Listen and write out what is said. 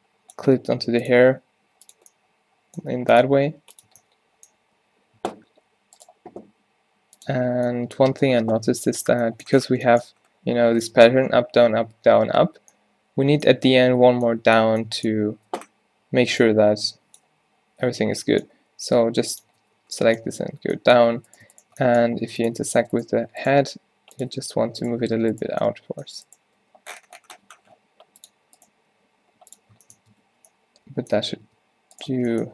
clipped onto the hair in that way. And one thing I noticed is that because we have, you know, this pattern up, down, up, we need at the end one more down to make sure that everything is good. So just select this and go down, and if you intersect with the head, you just want to move it a little bit outwards. But that should do